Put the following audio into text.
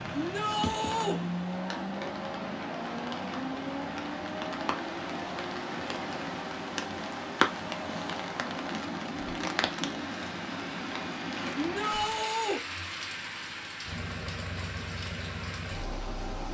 No! No!